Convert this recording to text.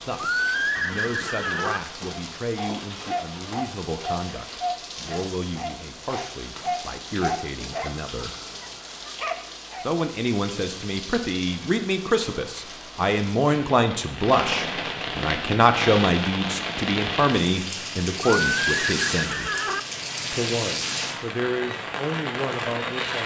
Thus, no sudden wrath will betray you into unreasonable conduct, nor will you behave harshly by irritating another. So when anyone says to me, "Prithee, read me Chrysippus," I am more inclined to blush, and I cannot show my deeds to be in harmony in accordance with his sentence. For one, for there is only one about which I